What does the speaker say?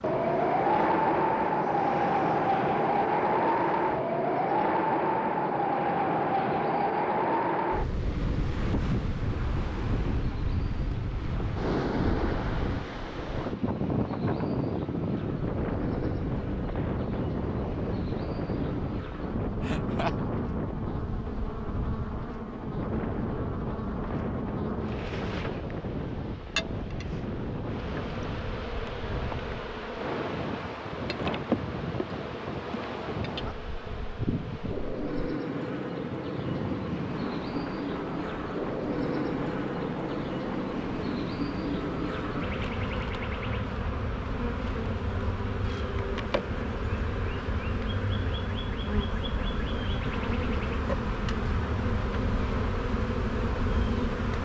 (no speech)